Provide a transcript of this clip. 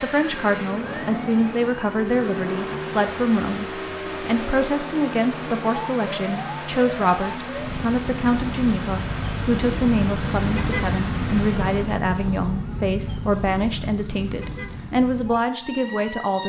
The French cardinals, as soon as they recovered their liberty, fled from Rome, and protesting against the forced election, chose Robert, son of the Count of Geneva, who took the name of Clement VII and resided at Avignon, base or banished and attainted, and was obliged to give way to all